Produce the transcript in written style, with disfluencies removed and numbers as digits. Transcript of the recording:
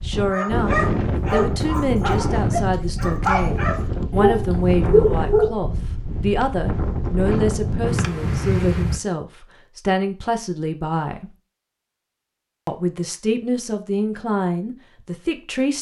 Sure enough, there were two men just outside the stockade, one of them waving a white cloth, the other, no less a person than Silver himself, standing placidly by. What with the steepness of the incline, the thick tree